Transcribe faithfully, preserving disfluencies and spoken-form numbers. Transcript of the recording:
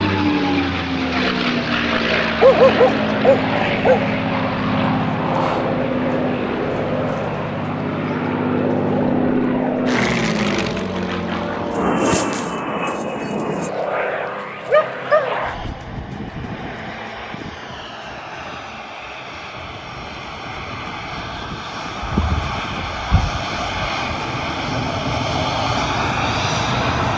(no speech)